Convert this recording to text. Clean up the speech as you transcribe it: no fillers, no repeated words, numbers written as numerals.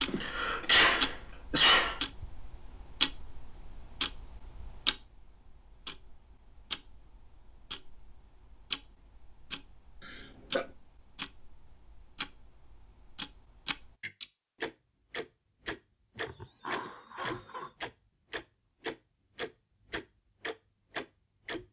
(no speech)